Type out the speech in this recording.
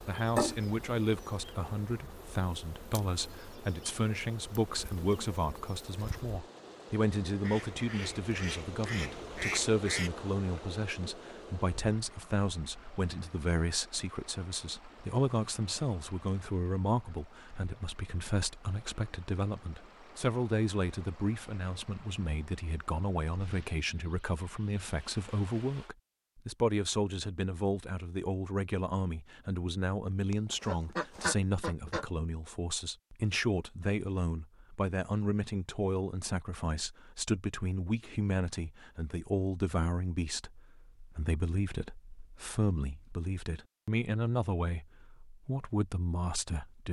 The house in which I live cost $100,000, and its furnishings, books, and works of art cost as much more. He went into the multitudinous divisions of the government, took service in the colonial possessions, and by tens of thousands went into the various secret services. The oligarchs themselves were going through a remarkable, and it must be confessed, unexpected development. Several days later, the brief announcement was made that he had gone away on a vacation to recover from the effects of overwork. This body of soldiers had been evolved out of the old regular army and was now 1 million strong, to say nothing of the colonial forces. In short, they alone, by their unremitting toil and sacrifice, stood between weak humanity and the all-devouring beast. And they believed it, firmly believed it. Me in another way, what would the master do?